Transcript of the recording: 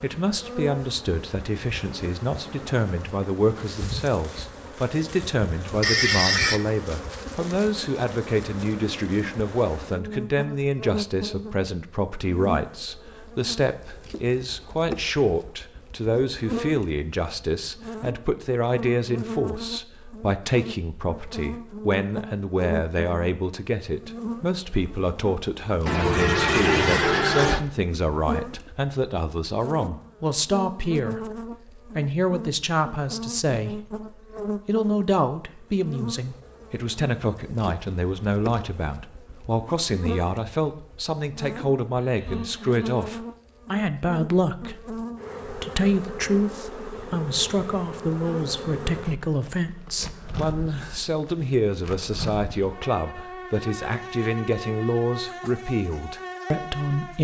It must be understood that efficiency is not determined by the workers themselves, but is determined by the demand for labor. From those who advocate a new distribution of wealth and condemn the injustice of present property rights, the step is quite short to those who feel the injustice and put their ideas in force by taking property when and where they are able to get it. Most people are taught at home and in school that certain things are right and that others are wrong. We'll stop here and hear what this chap has to say. It'll no doubt be amusing. It was 10 o'clock at night and there was no light about. While crossing the yard I felt something take hold of my leg and screw it off. I had bad luck. To tell you the truth, I was struck off the rolls for a technical offence. One seldom hears of a society or club that is active in getting laws repealed.